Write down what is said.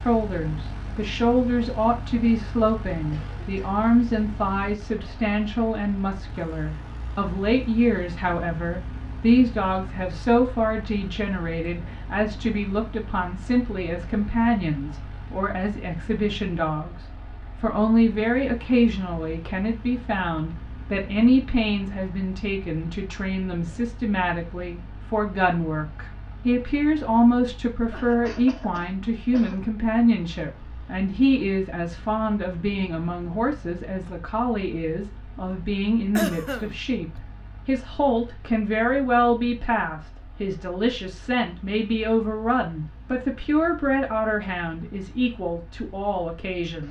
Shoulders. The shoulders ought to be sloping, the arms and thighs substantial and muscular. Of late years, however, these dogs have so far degenerated as to be looked upon simply as companions or as exhibition dogs, for only very occasionally can it be found that any pains has been taken to train them systematically for gun work. He appears almost to prefer equine to human companionship, and he is as fond of being among horses as the collie is of being in the midst of sheep. His holt can very well be passed, his delicious scent may be overrun, but the purebred Otterhound is equal to all occasions.